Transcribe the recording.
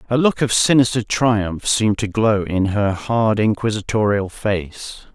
A look of sinister triumph seemed to glow in her hard inquisitorial face.